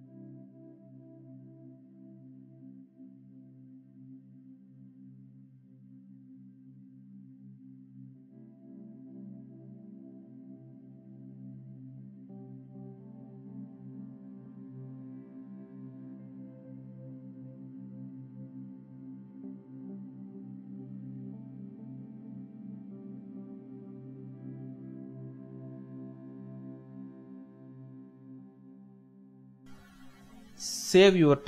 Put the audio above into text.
Save your